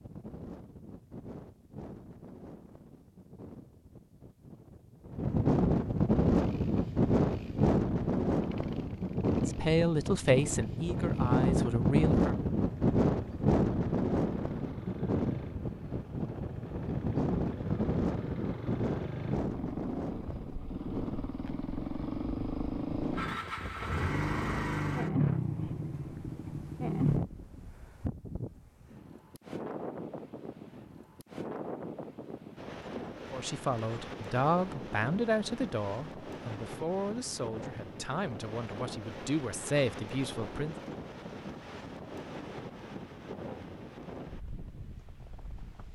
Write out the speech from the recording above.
Its pale little face and eager eyes would reel her. She followed. The dog bounded out of the door, and before the soldier had time to wonder what he would do or say if the beautiful prince...